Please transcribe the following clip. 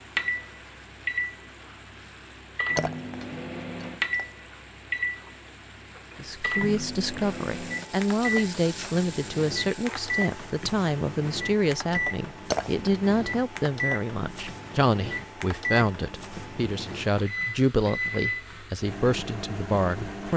This curious discovery, and while these dates limited to a certain extent the time of the mysterious happening, it did not help them very much. "Johnny, we found it," Peterson shouted jubilantly as he burst into the barn.